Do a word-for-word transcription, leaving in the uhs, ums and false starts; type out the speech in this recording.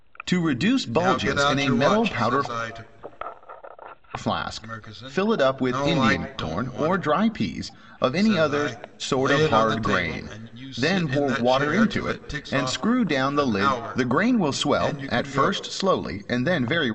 To reduce bulges in a metal powder flask, fill it up with no, Indian corn or dry peas of any other sort of hard grain. Then pour water into it and screw down the lid. The grain will swell, at first slowly and then very